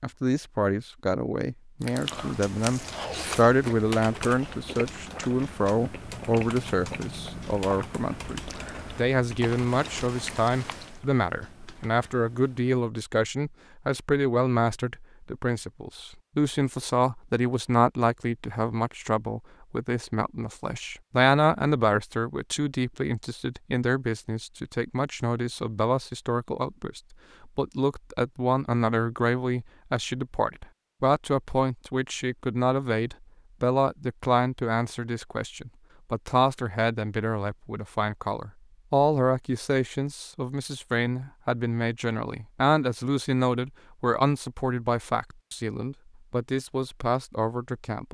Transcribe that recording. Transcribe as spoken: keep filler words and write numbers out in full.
After these parties got away, Mayors and Debenham started with a lantern to search to and fro over the surface of our promontory. Day has given much of his time to the matter, and after a good deal of discussion has pretty well mastered the principles. Lucien foresaw that he was not likely to have much trouble with this mountain of flesh. Diana and the barrister were too deeply interested in their business to take much notice of Bella's historical outburst, but looked at one another gravely as she departed. But to a point which she could not evade, Bella declined to answer this question, but tossed her head and bit her lip with a fine color. All her accusations of Missus Vrain had been made generally, and, as Lucien noted, were unsupported by fact. Zealand, but this was passed over to Campbell.